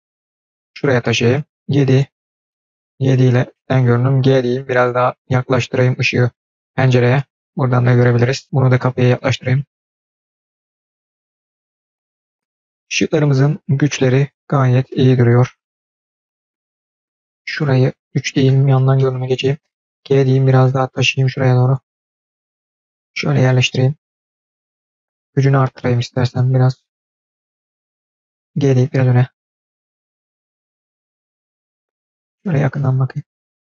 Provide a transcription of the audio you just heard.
Şuraya taşıyayım. 7. 7 ile ben görünüm. G diyeyim. Biraz daha yaklaştırayım ışığı pencereye. Buradan da görebiliriz. Bunu da kapıya yaklaştırayım. Işıklarımızın güçleri gayet iyi duruyor. Şurayı 3 diyeyim. Yandan görünüme geçeyim. G diyeyim. Biraz daha taşıyayım şuraya doğru. Şöyle yerleştireyim. Gücünü arttırayım istersen biraz. G deyip biraz öne. Şöyle yakından bakayım.